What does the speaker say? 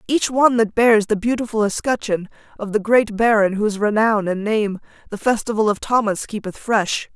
each one that bears the beautiful escutcheon of the great baron whose renown and name the festival of Thomas keepeth fresh.